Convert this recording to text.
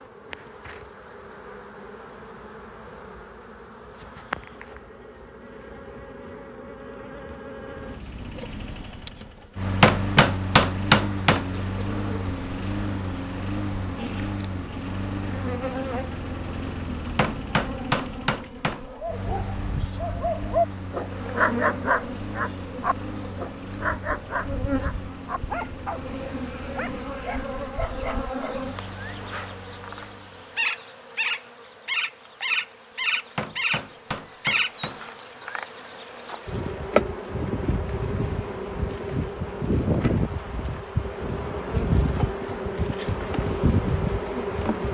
(no speech)